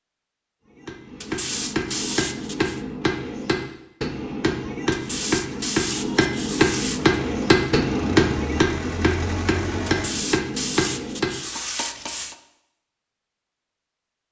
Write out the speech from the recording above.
(no speech)